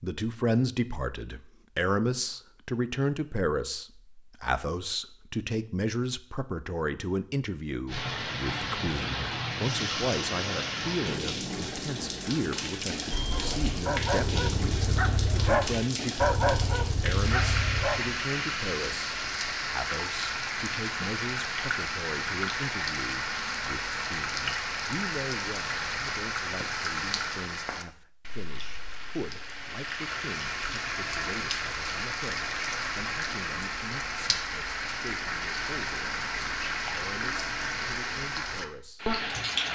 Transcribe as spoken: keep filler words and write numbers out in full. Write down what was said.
The two friends departed, Aramis to return to Paris, Athos to take measures preparatory to an interview with the queen. Once or twice I had a feeling of intense fear for which I could perceive no definite reason. The two friends departed, Aramis to return to Paris, Athos to take measures preparatory to an interview with the queen. You know well that I don't like to leave things half-finished. Hood, like the king, took the greatest office on the throne, and Buckingham makes such a station with over. Aramis to return to Paris.